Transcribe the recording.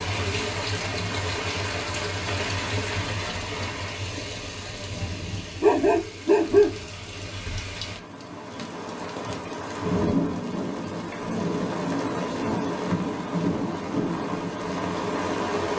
(no speech)